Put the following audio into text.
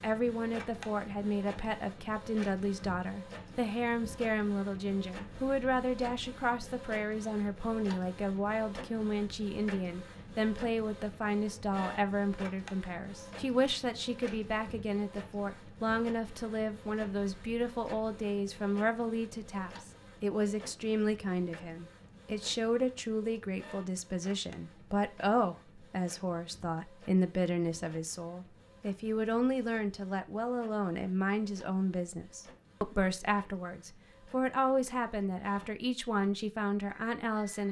Everyone at the fort had made a pet of Captain Dudley's daughter, the harum-scarum little Ginger, who would rather dash across the prairies on her pony like a wild Comanche Indian than play with the finest doll ever imported from Paris. She wished that she could be back again at the fort, long enough to live one of those beautiful old days from reveille to taps. It was extremely kind of him. It showed a truly grateful disposition. But oh, as Horace thought, in the bitterness of his soul, if he would only learn to let well alone and mind his own business. Hope burst afterwards, for it always happened that after each one she found her Aunt Allison